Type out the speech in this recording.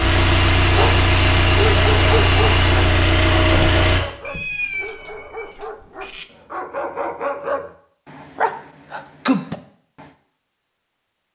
(no speech)